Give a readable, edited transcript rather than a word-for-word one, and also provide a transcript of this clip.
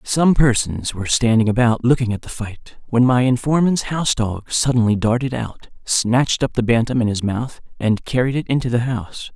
Some persons were standing about looking at the fight when my informant's house dog suddenly darted out, snatched up the bantam in his mouth, and carried it into the house.